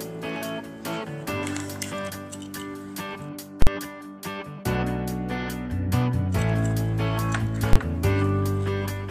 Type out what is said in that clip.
(no speech)